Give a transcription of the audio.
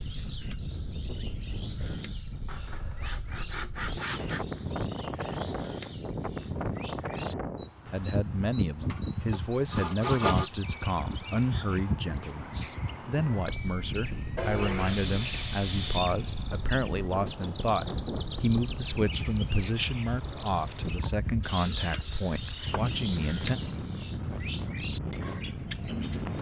Had many of them. His voice had never lost its calm, unhurried gentleness. "Then what, Mercer?" I reminded him, as he paused, apparently lost in thought. He moved the switch from the position marked "off" to the second contact point, watching me intently.